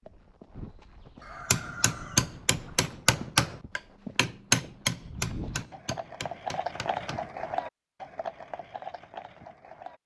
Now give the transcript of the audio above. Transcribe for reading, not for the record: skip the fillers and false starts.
(no speech)